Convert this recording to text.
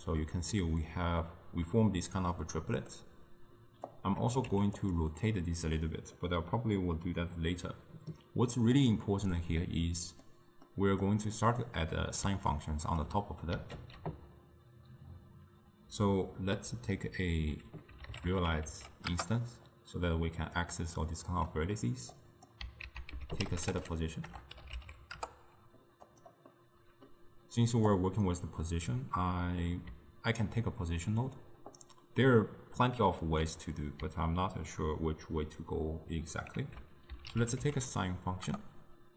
So you can see we form these kind of triplets. I'm also going to rotate this a little bit, but I probably will do that later. What's really important here is we're going to start to add sine functions on the top of that. So let's take a realized instance so that we can access all these kind of vertices. Take a set of position. Since we're working with the position, I can take a position node. There are plenty of ways to do, but I'm not sure which way to go exactly. So let's take a sine function.